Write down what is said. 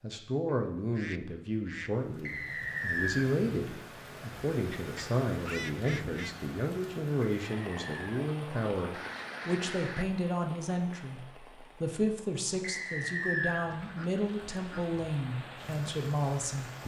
A store loomed into view shortly and was elated. According to the sign over the entrance, the younger generation was the ruling power, which they painted on his entry. The 5th or 6th as you go down Middle Temple Lane, answered Mollison.